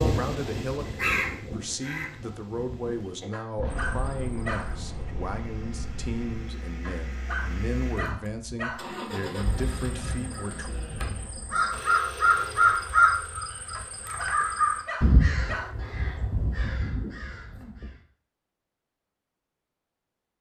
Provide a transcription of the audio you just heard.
Rounded a hillock, perceived that the roadway was now a crying mass of wagons, teams, and men. Men were advancing, their indifferent feet were